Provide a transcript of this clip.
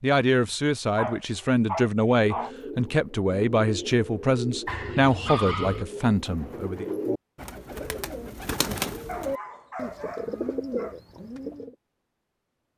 The idea of suicide, which his friend had driven away and kept away by his cheerful presence, now hovered like a phantom over the...